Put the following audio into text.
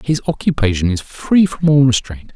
His occupation is free from all restraint.